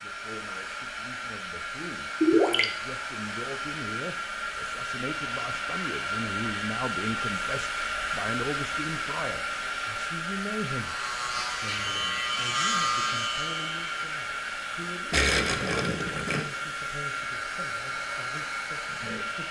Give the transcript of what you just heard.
just been brought in here, assassinated by Spaniards, and who is now being confessed by an Augustine friar. I see you know him. You have become thoroughly used to him. He is supposed to be